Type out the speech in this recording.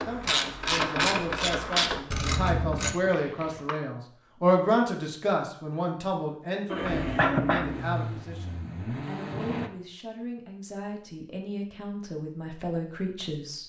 Sometimes there was a mumble of satisfaction when a pie fell squarely across the rails, or a grunt of disgust when one tumbled end for end and remained out of position. And avoided with shuddering anxiety any encounter with my fellow creatures.